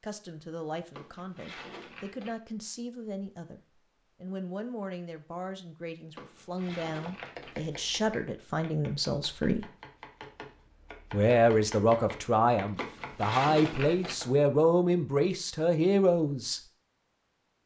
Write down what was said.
Accustomed to the life of a convent, they could not conceive of any other. And when one morning their bars and gratings were flung down, they had shuddered at finding themselves free. Where is the Rock of Triumph, the high place where Rome embraced her heroes?